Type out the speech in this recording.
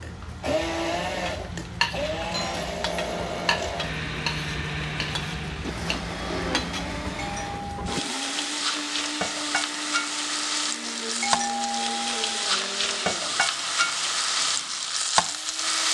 (no speech)